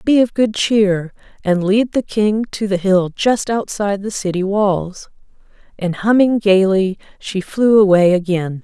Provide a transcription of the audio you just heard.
Be of good cheer, and lead the king to the hill just outside the city walls." And humming gaily, she flew away again.